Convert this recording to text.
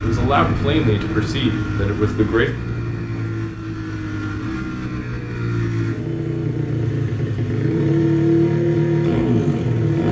It was allowed plainly to perceive that it was the great...